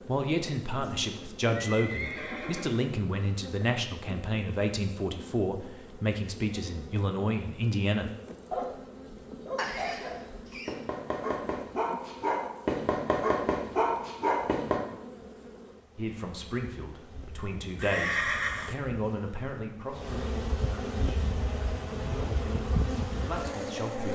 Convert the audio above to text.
While yet in partnership with Judge Logan, Mr. Lincoln went into the national campaign of 1844, making speeches in Illinois and Indiana. He hid from Springfield between 2 days, carrying on an apparently prosperous blacksmith shop.